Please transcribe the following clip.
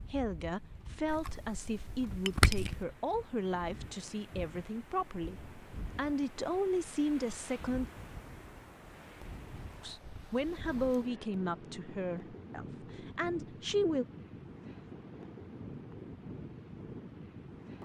Helga felt as if it would take her all her life to see everything properly, and it only seemed a second when Habobi came up to her, and she will